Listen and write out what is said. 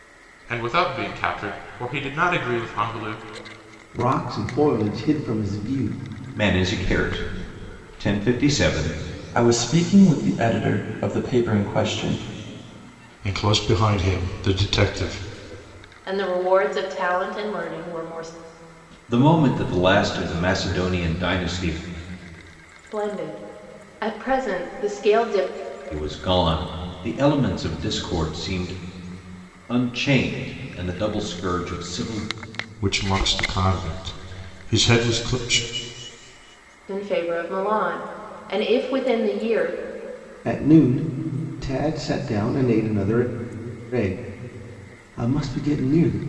And without being captured, for he did not agree with Ongoloo. Rocks and foliage hid from his view. Manage a carrot. 1057. I was speaking with the editor of the paper in question. And close behind him, the detective. And the rewards of talent and learning were more... The moment that the last of the Macedonian dynasty... Splendid. At present, the scale dipped. It was gone. The elements of discord seemed unchained, and the double scourge of civil... Which marks the convent. His head was clipped... In favor of Milan. And if within the year... At noon, Tad sat down and ate another egg. I must be getting near the